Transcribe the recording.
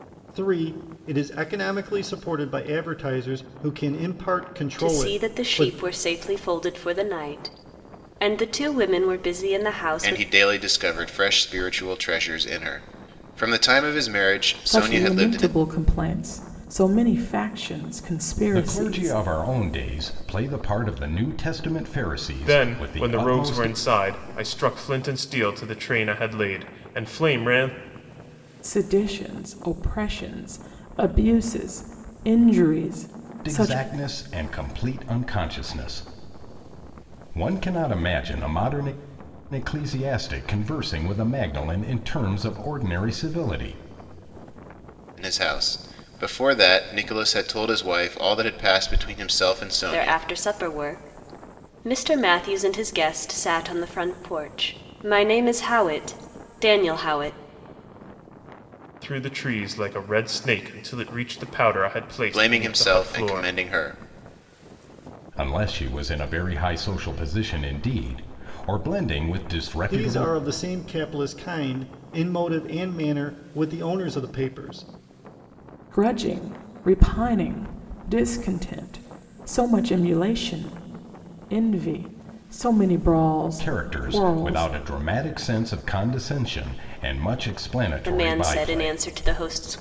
3. It is economically supported by advertisers who can in part control it. To see that the sheep were safely folded for the night, and the 2 women were busy in the house. And he daily discovered fresh spiritual treasures in her. From the time of his marriage, Sonia had lived in lamentable complaints. So many factions, conspiracies. The clergy of our own days play the part of the New Testament Pharisees. Then, when the rogues were inside, I struck flint and steel to the train I had laid, and flame ran. Seditions, oppressions, abuses, injuries. Exactness and complete unconsciousness. One cannot imagine a modern ecclesiastic conversing with a Magdalene in terms of ordinary civility. In his house. Before that, Nicholas had told his wife all that had passed between himself and Sonia. Their after-supper work. Mr. Matthews and his guest sat on the front porch. My name is Howitt, Daniel Howitt. Through the trees like a red snake until it reached the powder I had placed. Blaming himself and commending her. Unless she was in a very high social position indeed, or blending with disreputable... These are of the same capitalist kind, in motive and manner, with the owners of the papers. Grudging, repining, discontent, so much emulation, envy, so many brawls, characters quarrels. Without a dramatic sense of condescension and much explanatory. The man said in answer to the host's